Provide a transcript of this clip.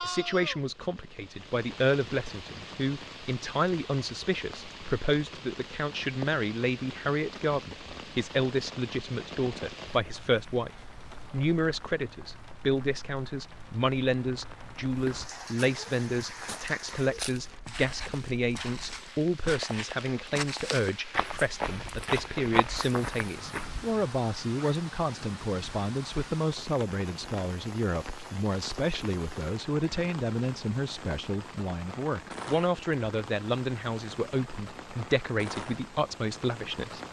The situation was complicated by the Earl of Blessington, who, entirely unsuspicious, proposed that the Count should marry Lady Harriet Gardiner, his eldest legitimate daughter by his first wife. Numerous creditors, bill discounters, moneylenders, jewellers, lace vendors, tax collectors, gas company agents, all persons having claims to urge, pressed them at this period simultaneously. Laura Bassi was in constant correspondence with the most celebrated scholars of Europe, and more especially with those who had attained eminence in her special line of work. One after another their London houses were opened and decorated with the utmost lavishness.